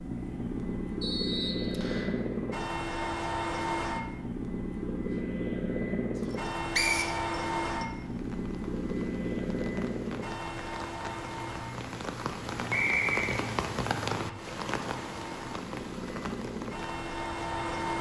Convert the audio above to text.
(no speech)